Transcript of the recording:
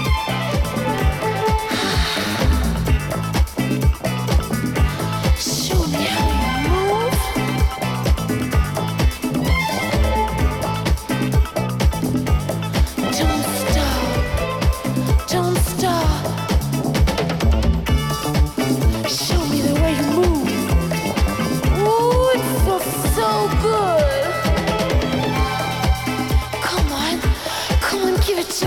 (no speech)